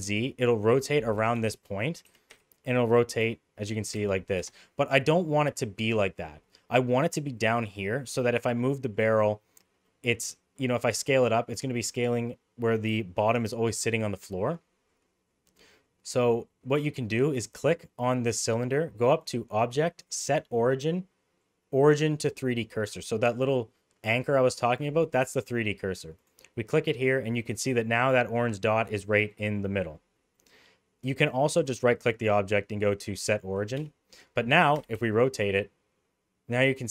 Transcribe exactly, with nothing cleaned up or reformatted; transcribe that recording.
Z, it'll rotate around this point, and it'll rotate, as you can see, like this. But I don't want it to be like that. I want it to be down here so that if I move the barrel, it's, you know, if I scale it up, it's going to be scaling where the bottom is always sitting on the floor. So what you can do is click on this cylinder, go up to Object, Set Origin, Origin to three D Cursor. So that little anchor I was talking about, that's the three D cursor. We click it here, and you can see that now that orange dot is right in the middle. You can also just right click the object and go to Set Origin. But now if we rotate it, now you can